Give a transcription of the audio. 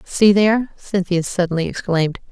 "See there?" Cynthia suddenly exclaimed.